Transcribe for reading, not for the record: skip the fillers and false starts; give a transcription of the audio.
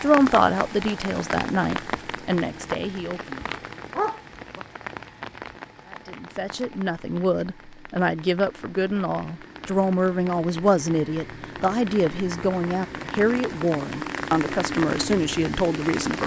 Jerome thought out the details that night, and next day he opened it. That didn't fetch it, nothing would, and I'd give up for good and all. Jerome Irving always was an idiot. The idea of his going after Harriet Warren on the customer as soon as she had told the reason for